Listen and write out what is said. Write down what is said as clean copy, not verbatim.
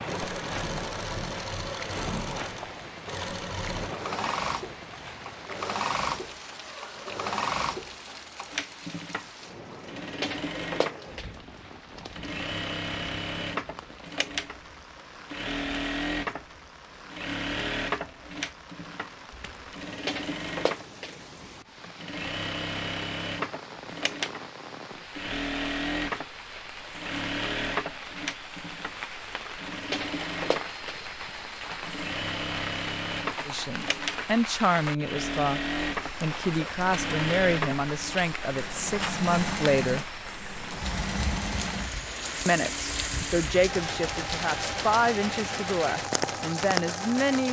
And charming, it was thought, when Kitty Castor married him on the strength of it 6 months later. Minutes, though Jacob shifted perhaps 5 inches to the left, and then as many